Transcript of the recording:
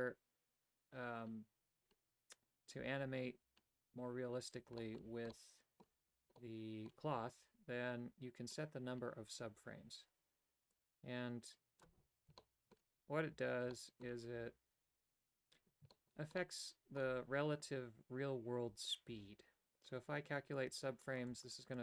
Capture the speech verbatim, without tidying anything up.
um, to animate more realistically with the cloth, then you can set the number of subframes. And what it does is it affects the relative real-world speed. So if I calculate subframes, this is going to